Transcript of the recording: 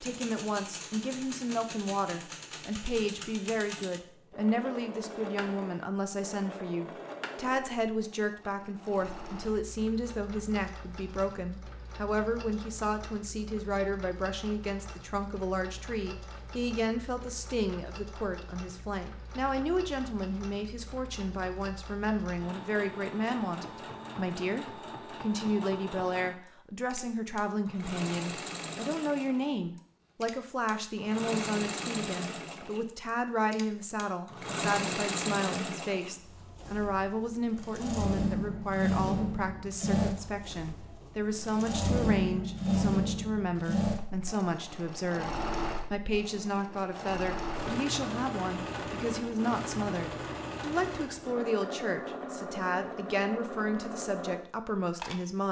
Take him at once, and give him some milk and water. And page, be very good, and never leave this good young woman unless I send for you." Tad's head was jerked back and forth until it seemed as though his neck would be broken. However, when he sought to unseat his rider by brushing against the trunk of a large tree, he again felt the sting of the quirt on his flank. Now I knew a gentleman who made his fortune by once remembering what a very great man wanted. "My dear," continued Lady Belair, addressing her traveling companion, "I don't know your name." Like a flash, the animal was on its feet again, but with Tad riding in the saddle, a satisfied smile on his face. An arrival was an important moment that required all who practiced circumspection. There was so much to arrange, so much to remember, and so much to observe. My page has not got a feather, but he shall have one, because he was not smothered. "I'd like to explore the old church," said Tad, again referring to the subject uppermost in his mind.